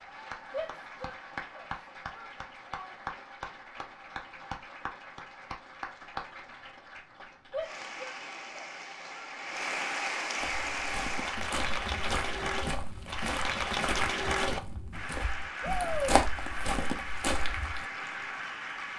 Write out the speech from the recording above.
(no speech)